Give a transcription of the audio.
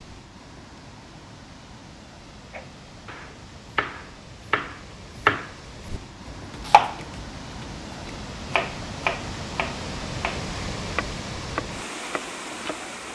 (no speech)